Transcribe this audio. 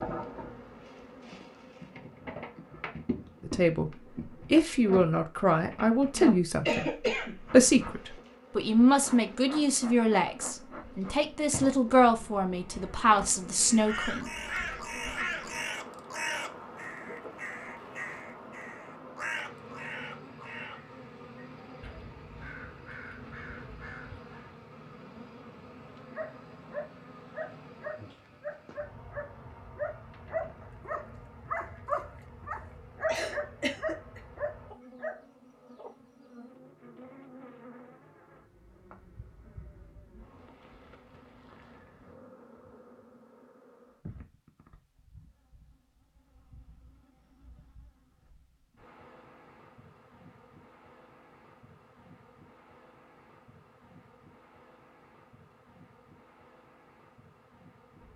The table. If you will not cry, I will tell you something. A secret. But you must make good use of your legs, and take this little girl for me to the palace of the Snow Queen.